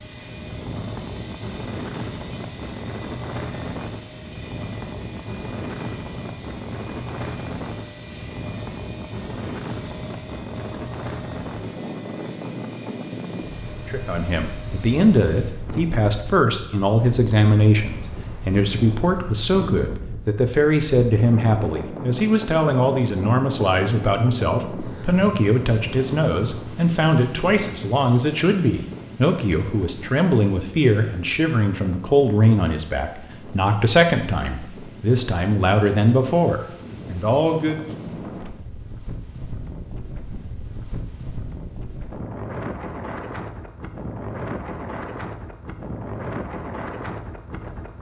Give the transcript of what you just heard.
Trick on him. At the end of it, he passed first in all his examinations, and his report was so good that the fairy said to him happily, as he was telling all these enormous lies about himself, Pinocchio touched his nose and found it twice as long as it should be. Pinocchio, who was trembling with fear and shivering from the cold rain on his back, knocked a second time, this time louder than before, and all good